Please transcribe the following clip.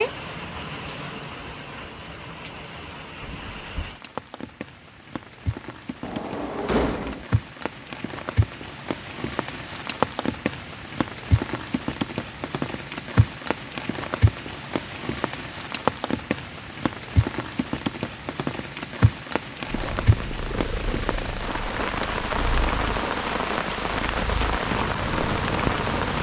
(no speech)